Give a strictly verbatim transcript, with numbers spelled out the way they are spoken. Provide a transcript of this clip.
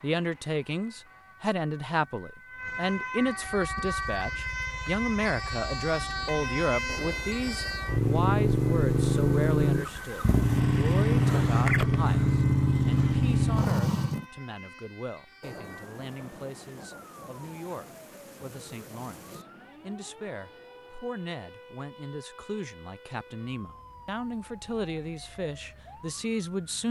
The undertakings had ended happily, and in its first dispatch, young America addressed old Europe with these wise words so rarely understood: glory to God in the highest, and peace on earth to men of goodwill. Taking to the landing places of New York or the Saint Lawrence. In despair, poor Ned went into seclusion like Captain Nemo. The astounding fertility of these fish, the seas would soon